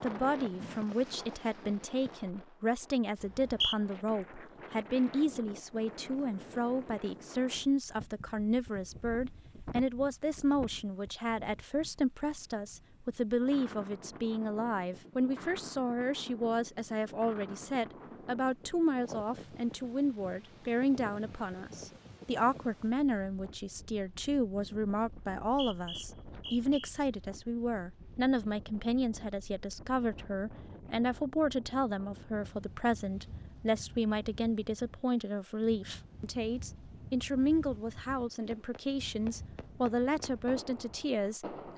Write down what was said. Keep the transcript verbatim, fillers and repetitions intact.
The body from which it had been taken, resting as it did upon the rope, had been easily swayed to and fro by the exertions of the carnivorous bird, and it was this motion which had at first impressed us with the belief of its being alive. When we first saw her, she was, as I have already said, about two miles off and to windward, bearing down upon us. The awkward manner in which she steered, too, was remarked by all of us, even excited as we were. None of my companions had as yet discovered her, and I forbore to tell them of her for the present, lest we might again be disappointed of relief. Tates, intermingled with howls and imprecations, while the latter burst into tears,